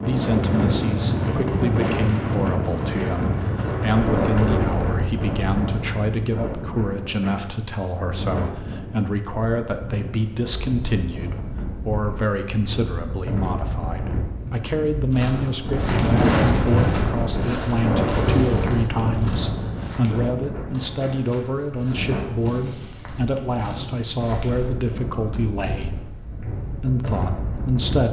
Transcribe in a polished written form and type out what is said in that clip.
These intimacies quickly became horrible to him, and within the hour he began to try to give up courage enough to tell her so, and require that they be discontinued, or very considerably modified. I carried the manuscript back and forth across the Atlantic 2 or 3 times, and read it and studied over it on shipboard, and at last I saw where the difficulty lay, and thought and studied.